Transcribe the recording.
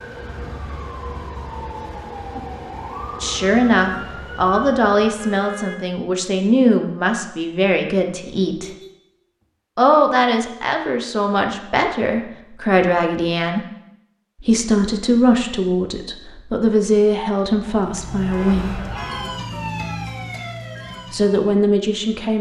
Sure enough, all the dollies smelled something which they knew must be very good to eat. "Oh, that is ever so much better," cried Raggedy Ann. He started to rush toward it, but the Vizier held him fast by a wing, so that when the magician came